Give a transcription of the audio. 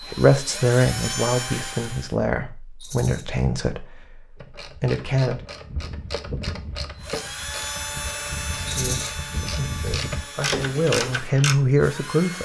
It rests therein as wild beast in his lair, when it attains it, and it cannot. But the will of him who hears the clue.